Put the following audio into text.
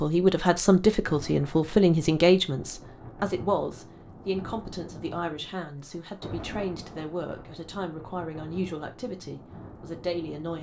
he would have had some difficulty in fulfilling his engagements. As it was, the incompetence of the Irish hands, who had to be trained to their work at a time requiring unusual activity, was a daily annoyance.